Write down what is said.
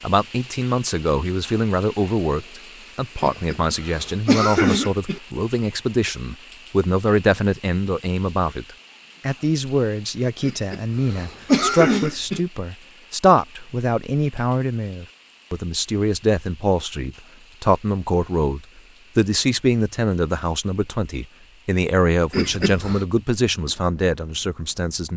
About 18 months ago, he was feeling rather overworked, and partly at my suggestion, he went off on a sort of roving expedition, with no very definite end or aim about it. At these words, Yaquita and Mina, struck with stupor, stopped without any power to move. With a mysterious death in Paul Street, Tottenham Court Road, the deceased being the tenant of the house number 20, in the area of which a gentleman of good position was found dead under circumstances